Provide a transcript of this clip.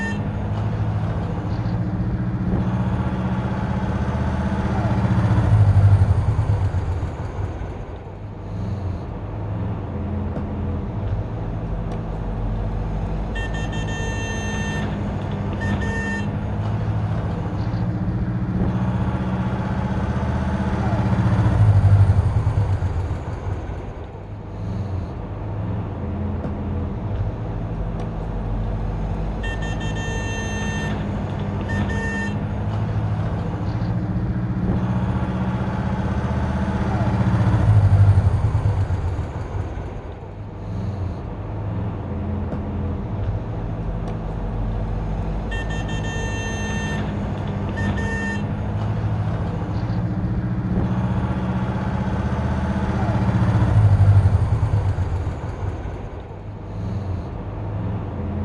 (no speech)